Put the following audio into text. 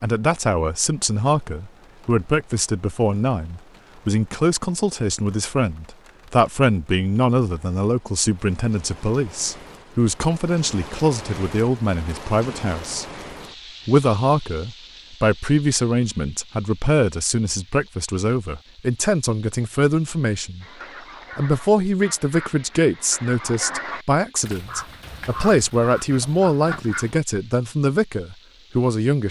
and at that hour Simpson Harker, who had breakfasted before 9, was in close consultation with his friend, that friend being none other than the local superintendent of police, who was confidentially closeted with the old man in his private house. Whither Harker, by previous arrangement, had repaired as soon as his breakfast was over, intent on getting further information, and before he reached the vicarage gates noticed, by accident, a place whereat he was more likely to get it than from the vicar, who was a younger